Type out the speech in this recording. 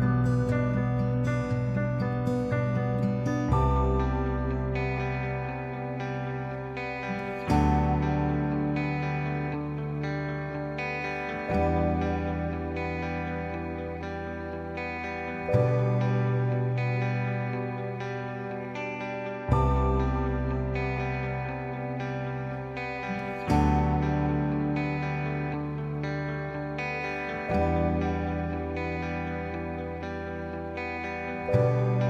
(no speech)